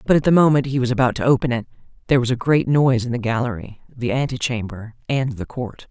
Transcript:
But at the moment he was about to open it, there was a great noise in the gallery, the antechamber, and the court.